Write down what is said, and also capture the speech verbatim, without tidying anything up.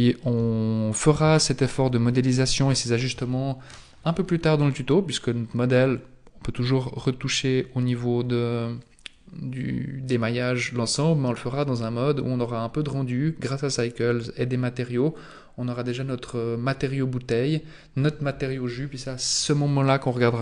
Et on fera cet effort de modélisation et ces ajustements un peu plus tard dans le tuto, puisque notre modèle, on peut toujours retoucher au niveau de, du démaillage l'ensemble, mais on le fera dans un mode où on aura un peu de rendu grâce à Cycles et des matériaux. On aura déjà notre matériau bouteille, notre matériau jus, puis c'est à ce moment-là qu'on regardera